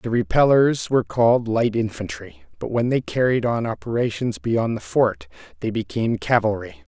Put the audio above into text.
The repellers were called light infantry, but when they carried on operations beyond the fort, they became cavalry.